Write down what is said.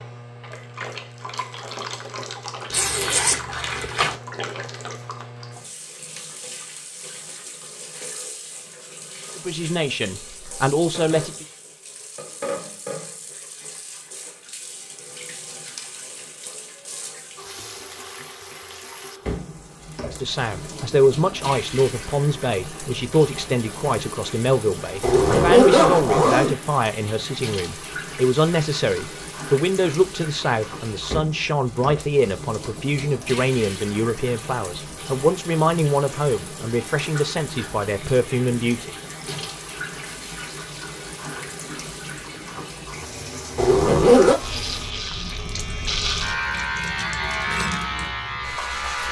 British nation, and also let it be. The south, as there was much ice north of Ponds Bay, which she thought extended quite across to Melville Bay, found Miss Longridge without a fire in her sitting room. It was unnecessary. The windows looked to the south, and the sun shone brightly in upon a profusion of geraniums and European flowers, at once reminding one of home, and refreshing the senses by their perfume and beauty.